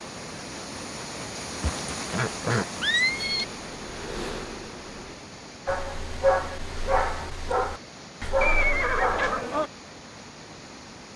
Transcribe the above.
(no speech)